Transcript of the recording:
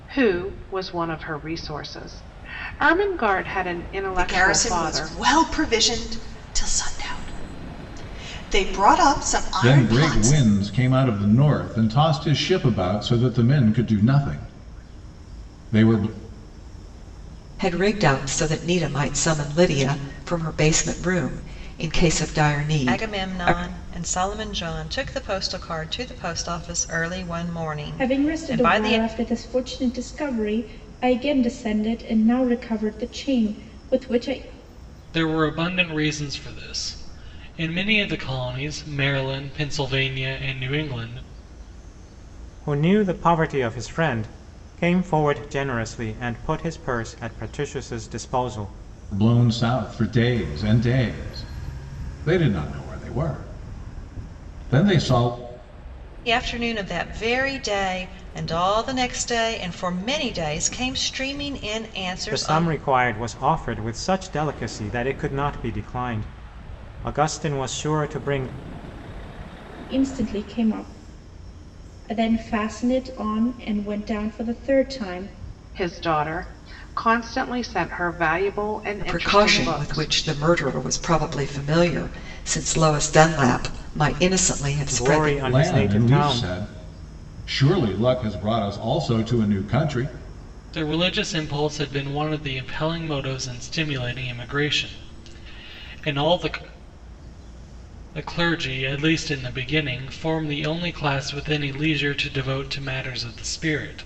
who was one of her resources. Ermengarde had an intellectual father. The garrison was well provisioned till sundown. They brought up some iron pots. Then great winds came out of the north and tossed his ship about so that the men could do nothing. They had rigged up so that Nita might summon Lydia from her basement room in case of dire need. Agamemnon and Solomon John took the postal card to the post office early one morning. Having rested a while after this fortunate discovery, I again descended and now recovered the chain with which I... There were abundant reasons for this. In many of the colonies, Maryland, Pennsylvania, and New England, who knew the poverty of his friend, came forward generously and put his purse at Patricius's disposal. Blown south for days and days. They did not know where they were. Then they saw... The afternoon of that very day, and all the next day, and for many days, came streaming in answers. The sum required was offered with such delicacy that it could not be declined. Augustine was sure to bring... Instantly came up. I then fastened it on and went down for the third time. His daughter constantly sent her valuable and interesting precaution books, with which the murderer was probably familiar, since Lois Dunlap might innocently have spread the on his native town. Said, surely luck has brought us also to a new country. The religious impulse had been one of the impelling motives in stimulating immigration. And all the clergy, at least in the beginning, formed the only class with any leisure to devote to matters of the spirit.